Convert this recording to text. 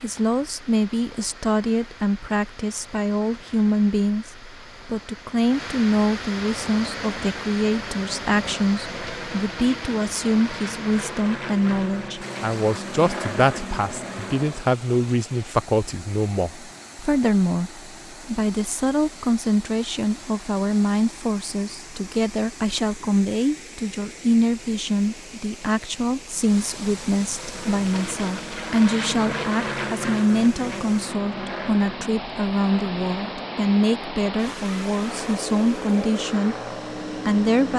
His laws may be studied and practiced by all human beings, but to claim to know the reasons of the Creator's actions would be to assume His wisdom and knowledge. I was just in that past, didn't have no reasoning faculties no more. Furthermore, by the subtle concentration of our mind forces together, I shall convey to your inner vision the actual scenes witnessed by myself, and you shall act as my mental consort on a trip around the world, and make better or worse his own condition, and thereby